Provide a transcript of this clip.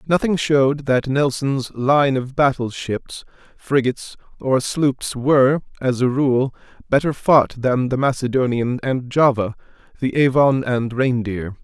Nothing showed that Nelson's line of battleships, frigates, or sloops were, as a rule, better fought than the Macedonian and Java, the Avon and Reindeer.